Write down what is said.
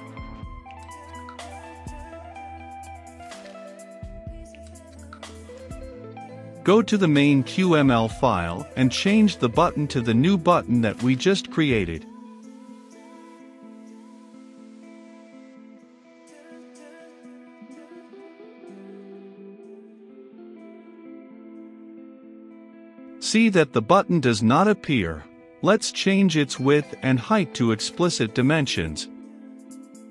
Go to the main QML file and change the button to the new button that we just created. See that the button does not appear. Let's change its width and height to explicit dimensions.